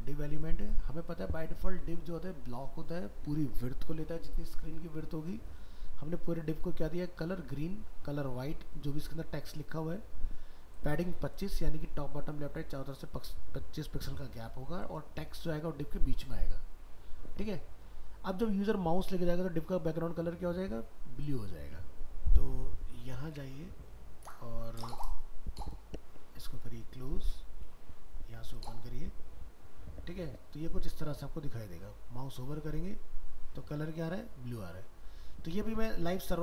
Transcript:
div element है, हमें पता है बाय डिफ़ॉल्ट div जो होता है ब्लॉक होता है, पूरी विड्थ को लेता है जितनी स्क्रीन की विड्थ होगी। हमने पूरे div को क्या दिया है, कलर ग्रीन, कलर वाइट, जो भी इसके अंदर टेक्स्ट लिखा हुआ है, पैडिंग 25 यानी कि टॉप बॉटम लेफ्ट राइट चारों तरफ से 25 पिक्सल का गैप होगा और टेक्स्ट जो आएगा वो div के बीच में आएगा। ठीक है, अब जब यूज़र माउस लेके जाएगा तो div का बैकग्राउंड कलर क्या हो जाएगा, ब्लू हो जाएगा। तो यहाँ जाइए और इसको करिए क्लोज, यहाँ से ओपन करिए। ठीक है, तो ये कुछ इस तरह से आपको दिखाई देगा। माउस ओवर करेंगे तो कलर क्या आ रहा है, ब्लू आ रहा है। तो ये भी मैं लाइव सर्वर